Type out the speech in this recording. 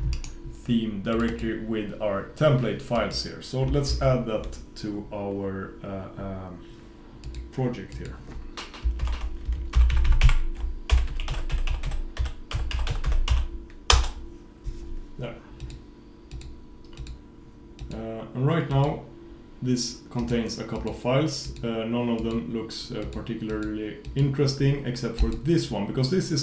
theme directly with our template files here. So let's add that to our project here. There. And right now this contains a couple of files. None of them looks particularly interesting except for this one, because this is